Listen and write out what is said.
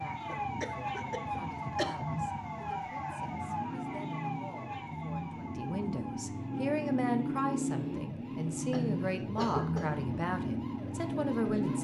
Hearing a man cry something and seeing a great mob crowding about him, sent one of her women